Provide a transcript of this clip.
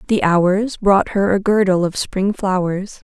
The hours brought her a girdle of spring flowers,